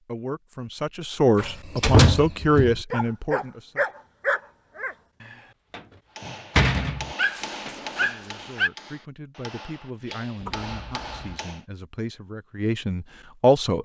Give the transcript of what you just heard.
A work from such a source, upon so curious and important a subject, resort frequented by the people of the island during the hot season as a place of recreation, also